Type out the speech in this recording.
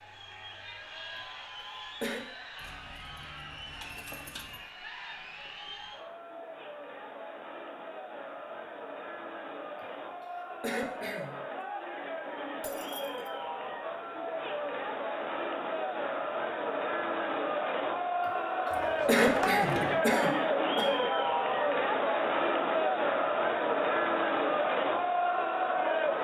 (no speech)